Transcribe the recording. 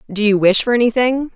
Do you wish for anything?